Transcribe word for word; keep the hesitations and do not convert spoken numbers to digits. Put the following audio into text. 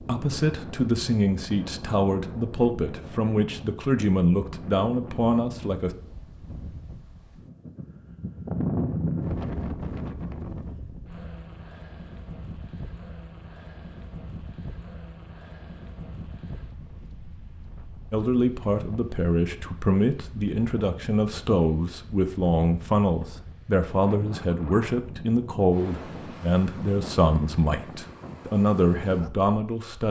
Opposite to the singing seats towered the pulpit, from which the clergyman looked down upon us like a elderly part of the parish to permit the introduction of stoves with long funnels. Their fathers had worshipped in the cold, and their sons might. Another hebdomadal study